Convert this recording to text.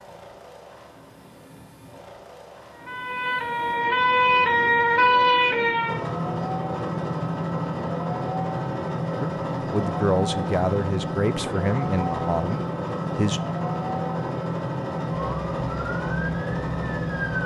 With the girls who gathered his grapes for him in autumn, his